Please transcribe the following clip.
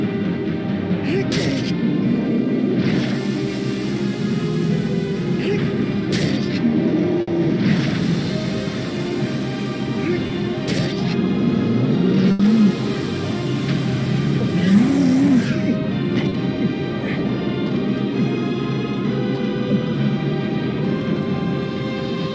(no speech)